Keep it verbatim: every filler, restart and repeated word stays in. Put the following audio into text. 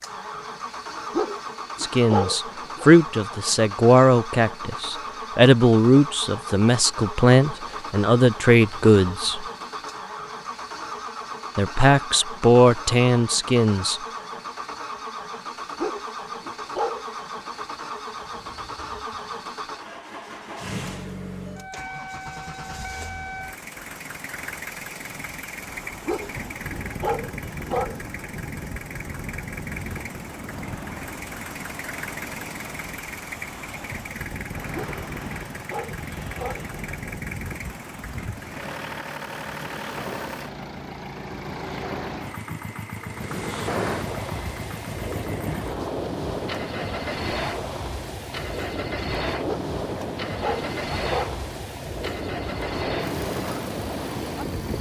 Skins, fruit of the saguaro cactus, edible roots of the mescal plant, and other trade goods. Their packs bore tanned skins.